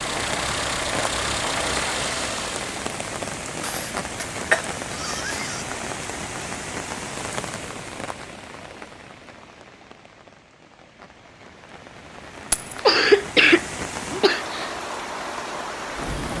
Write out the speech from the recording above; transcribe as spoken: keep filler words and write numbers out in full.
(no speech)